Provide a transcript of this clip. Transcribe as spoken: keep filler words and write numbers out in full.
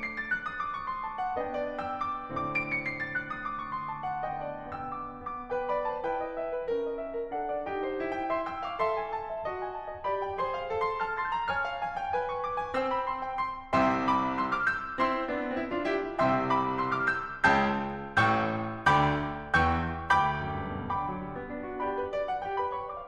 (no speech)